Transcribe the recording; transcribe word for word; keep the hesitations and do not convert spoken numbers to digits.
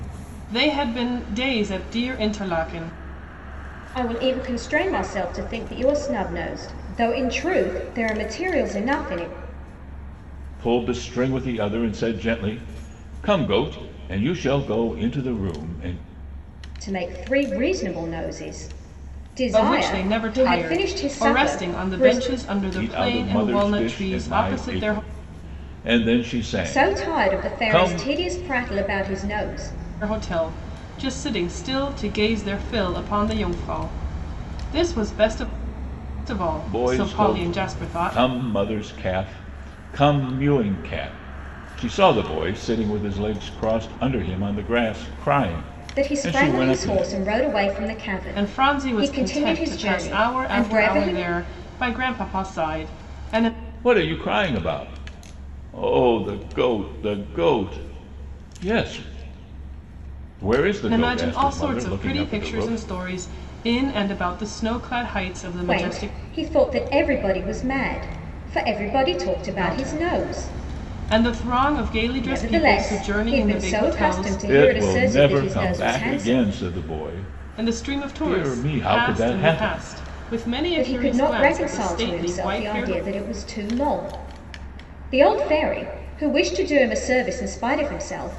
They had been days at dear Interlaken. I will even constrain myself to think that you are snub-nosed, though in truth there are materials enough in it. Pulled the string with the other and said gently, "Come, goat, and you shall go into the room and—" To make three reasonable noses. Desire, of which they never tired, finished his supper, or resting on the benches under the plane and walnut trees opposite their home. And then she sang, so tired of the fairy's tedious prattle about his nose. Their hotel, just sitting still to gaze their fill upon the Jungfrau. This was best of, best of all, Boys so Polly and Jasper thought. Come, mother's calf, come, mewing cat. She saw the boy sitting with his legs crossed under him on the grass, crying. That he sprang on his horse and rode away from the cavern. And Phronsie was content to pass hour after hour there by Grandpapa's side. And what are you crying about? Oh, the goat, the goat. Yes. Where is the goat? Imagine all sorts of pretty pictures and stories in and about the snow-clad heights of the majestic. He thought that everybody was mad, for everybody talked about his nose. And the throng of gaily dressed people sojourning in the big hotels. It will never come back again, said the boy. And the stream of tourists Dear me, how could that happen? Past, with many a curious glance at the stately white haired. He could not reconcile to himself the idea that it was too long. The old fairy, who wished to do him a service in spite of himself,